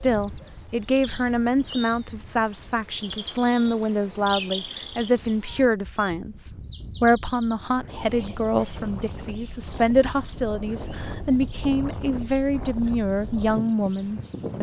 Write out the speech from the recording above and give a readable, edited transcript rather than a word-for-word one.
Still, it gave her an immense amount of satisfaction to slam the windows loudly, as if in pure defiance. Whereupon the hot-headed girl from Dixie suspended hostilities and became a very demure young woman.